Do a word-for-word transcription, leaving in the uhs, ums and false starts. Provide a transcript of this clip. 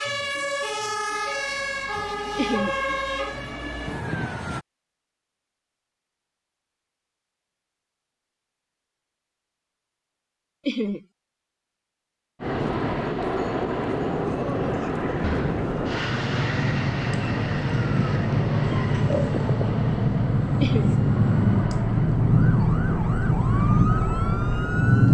(no speech)